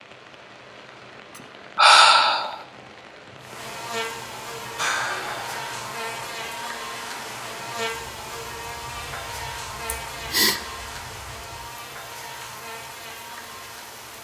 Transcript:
(no speech)